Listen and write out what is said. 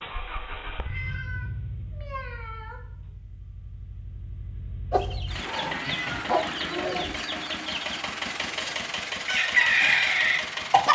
(no speech)